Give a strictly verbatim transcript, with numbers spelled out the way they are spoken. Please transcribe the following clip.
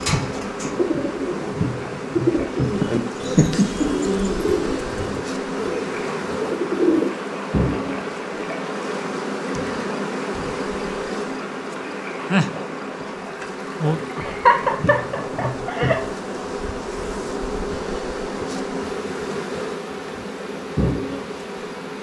(no speech)